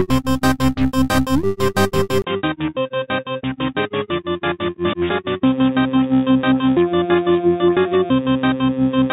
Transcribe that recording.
(no speech)